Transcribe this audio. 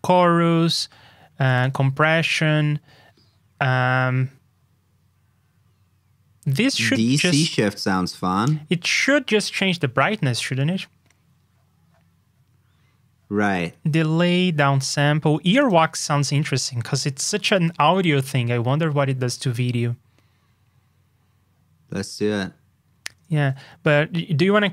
chorus, compression. This should DC shift sounds fun. It should just change the brightness, shouldn't it? Right. Delay, downsample. Earwax sounds interesting because it's such an audio thing. I wonder what it does to video. Let's do it. Yeah, but do you want to